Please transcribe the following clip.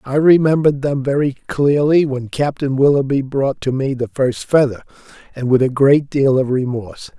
I remembered them very clearly when Captain Willoughby brought to me the first feather, and with a great deal of remorse.